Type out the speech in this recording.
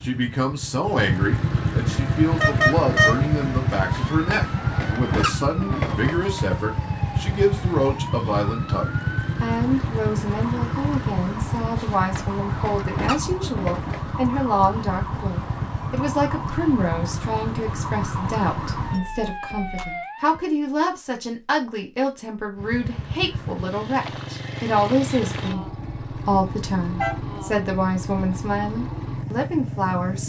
She becomes so angry that she feels the blood burning in the back of her neck. With a sudden, vigorous effort, she gives the roach a violent tug. And Rosamond Milton again saw the wise woman folded, as usual, in her long dark cloak. It was like a primrose trying to express doubt instead of confidence. "How could you love such an ugly, ill-tempered, rude, hateful little wretch?" "It always has been, all the time," said the wise woman, smiling. "Living flowers